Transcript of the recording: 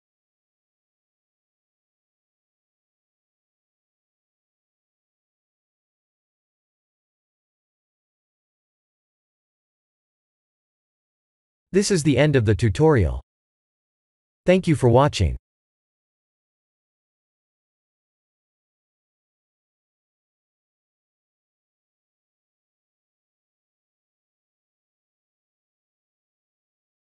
This is the end of the tutorial. Thank you for watching.